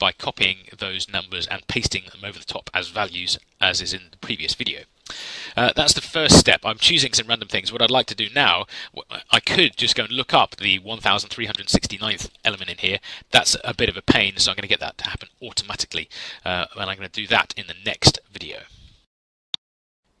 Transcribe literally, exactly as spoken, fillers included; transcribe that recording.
by copying those numbers and pasting them over the top as values, as is in the previous video. Uh, that's the first step. I'm choosing some random things. What I'd like to do now, I could just go and look up the one thousand three hundred sixty-ninth element in here. That's a bit of a pain, so I'm going to get that to happen automatically, uh, and I'm going to do that in the next video.